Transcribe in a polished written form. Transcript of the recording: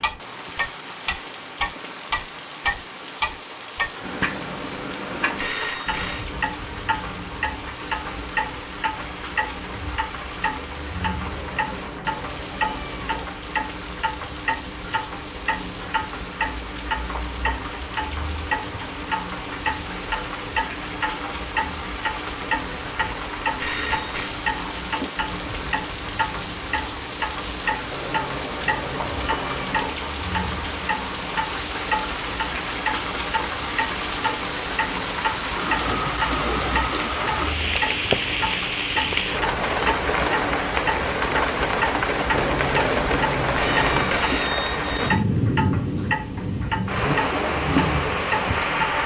(no speech)